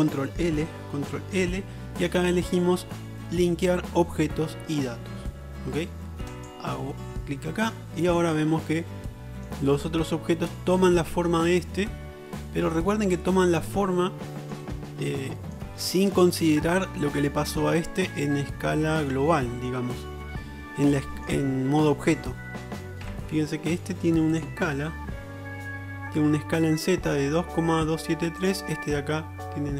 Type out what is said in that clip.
control L, y acá elegimos linkear objetos y datos. ¿Ok? Hago clic acá y ahora vemos que los otros objetos toman la forma de este, pero recuerden que toman la forma sin considerar lo que le pasó a este en escala global, digamos, en modo objeto. Fíjense que este tiene una escala en Z de 2,273, este de acá tiene